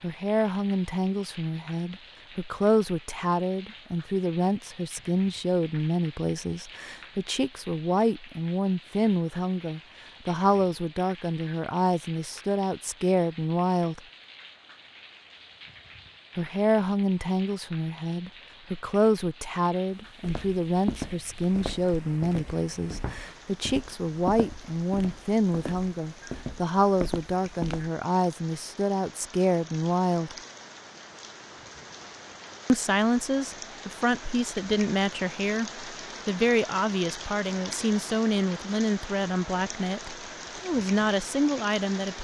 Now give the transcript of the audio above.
Her hair hung in tangles from her head. Her clothes were tattered, and through the rents her skin showed in many places. Her cheeks were white and worn thin with hunger. The hollows were dark under her eyes, and they stood out scared and wild. Her hair hung in tangles from her head. Her clothes were tattered, and through the rents her skin showed in many places. Her cheeks were white and worn thin with hunger. The hollows were dark under her eyes, and they stood out scared and wild. Silences, the front piece that didn't match her hair, the very obvious parting that seemed sewn in with linen thread on black net. There was not a single item that appeared